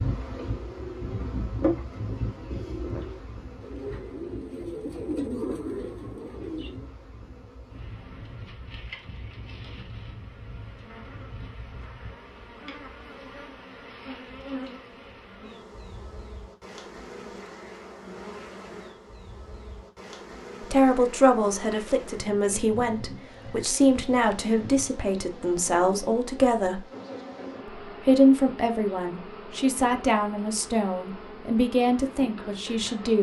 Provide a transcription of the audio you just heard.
Terrible troubles had afflicted him as he went, which seemed now to have dissipated themselves altogether. Hidden from everyone, she sat down on a stone and began to think what she should do